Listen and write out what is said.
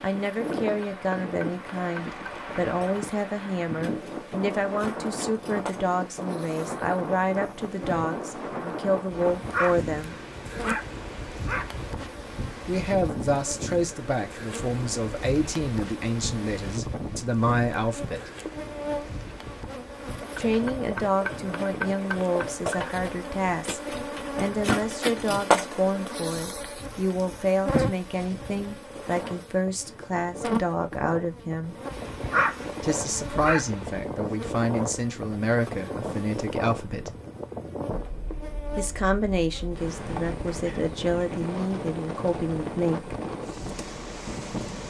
I never carry a gun of any kind, but always have a hammer, and if I want to succor the dogs in the race, I will ride up to the dogs and kill the wolf for them. We have thus traced back the forms of 18 of the ancient letters to the Maya alphabet. Training a dog to hunt young wolves is a harder task, and unless your dog is born for it, you will fail to make anything like a first-class dog out of him. It is a surprising fact that we find in Central America a phonetic alphabet. This combination gives the requisite agility needed in coping with mink.